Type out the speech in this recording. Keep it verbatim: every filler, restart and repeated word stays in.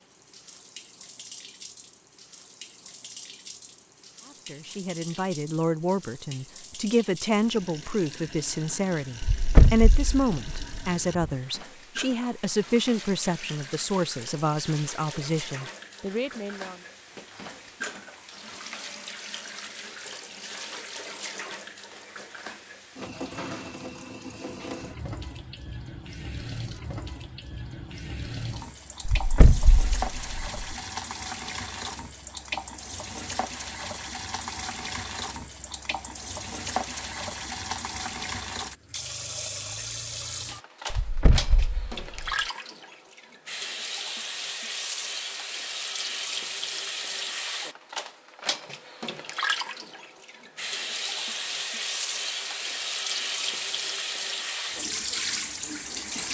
After she had invited Lord Warburton to give a tangible proof of his sincerity, and at this moment, as at others, she had a sufficient perception of the sources of Osmond's opposition. The rate main round.